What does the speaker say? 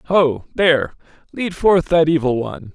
Ho, there! Lead forth that evil one!